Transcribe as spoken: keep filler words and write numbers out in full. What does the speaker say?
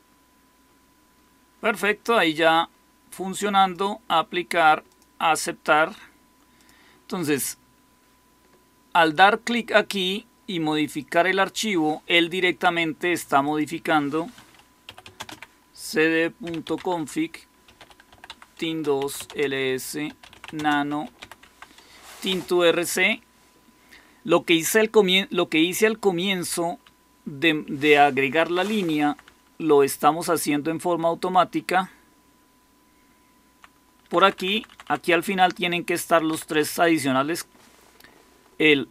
Perfecto, ahí ya funcionando, aplicar, aceptar. Entonces, al dar clic aquí y modificar el archivo, él directamente está modificando cd.config tin dos ls nano tin2rc. Lo que hice al comienzo, lo que hice al comienzo de, de agregar la línea, lo estamos haciendo en forma automática. Por aquí, aquí al final tienen que estar los tres adicionales, el